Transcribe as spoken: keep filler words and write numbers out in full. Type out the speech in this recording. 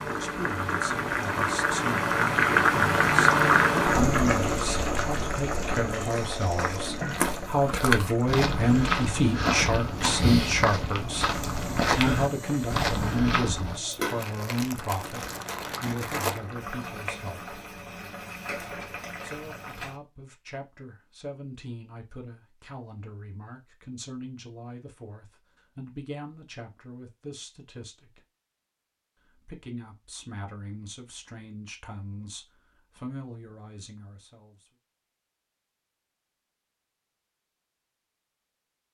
Ourselves how to avoid and defeat sharks and sharpers, and how to conduct our own business for our own profit and without other people's help. So at the top of chapter seventeen, I put a calendar remark concerning July the fourth and began the chapter with this statistic. Picking up smatterings of strange tongues, familiarizing ourselves with